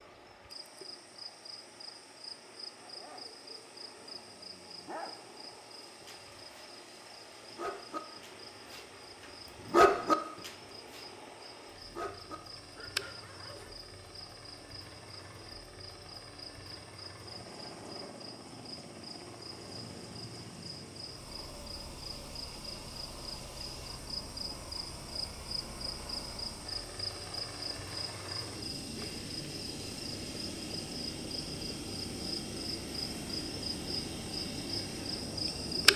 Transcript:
(no speech)